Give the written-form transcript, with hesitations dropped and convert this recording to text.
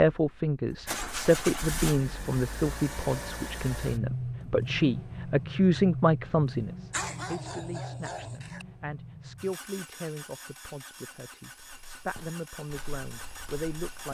careful fingers separate the beans from the filthy pods which contain them, but she, accusing my clumsiness, hastily snatched them, and, skillfully tearing off the pods with her teeth, spat them upon the ground, where they looked like